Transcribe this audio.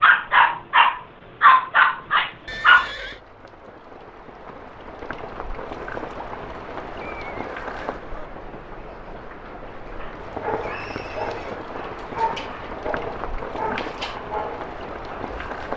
(no speech)